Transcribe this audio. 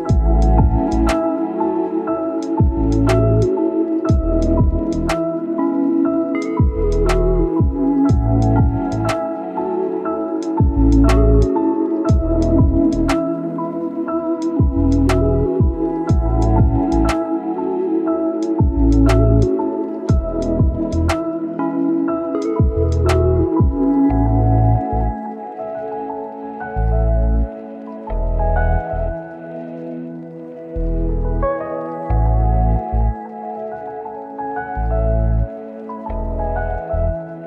(no speech)